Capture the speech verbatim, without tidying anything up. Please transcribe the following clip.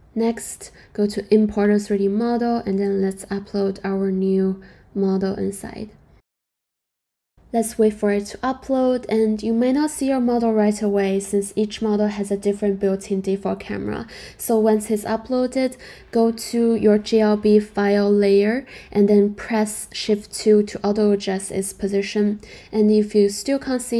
Next, go to import a three D model, and then let's upload our new model inside. Let's wait for it to upload, and you may not see your model right away since each model has a different built-in default camera. So once it's uploaded, go to your G L B file layer and then press shift two to auto adjust its position. And if you still can't see